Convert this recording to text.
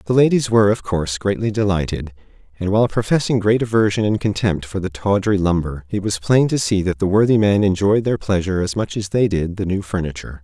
The ladies were, of course, greatly delighted, and while professing great aversion and contempt for the tawdry lumber, it was plain to see that the worthy men enjoyed their pleasure as much as they did the new furniture.